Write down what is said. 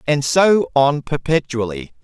and so on perpetually.